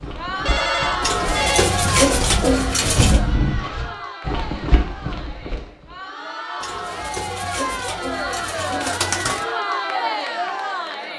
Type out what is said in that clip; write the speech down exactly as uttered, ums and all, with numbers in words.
(no speech)